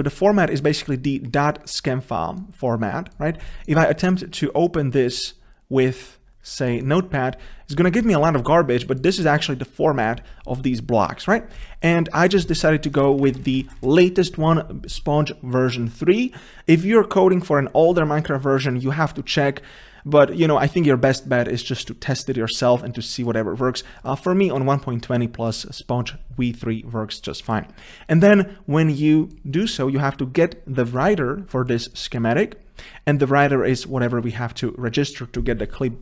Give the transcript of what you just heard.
But the format is basically the .scamfile format, right? If I attempt to open this with, say, Notepad, it's going to give me a lot of garbage, but this is actually the format of these blocks, right? And I just decided to go with the latest one, Sponge version 3. If you're coding for an older Minecraft version, you have to check. But, you know, I think your best bet is just to test it yourself and to see whatever works. For me, on 1.20 plus, Sponge v3 works just fine. And then when you do so, you have to get the writer for this schematic. And the writer is whatever we have to register to get the clip